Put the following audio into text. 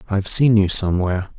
I've seen you somewhere.